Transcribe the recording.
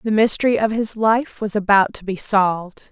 The mystery of his life was about to be solved.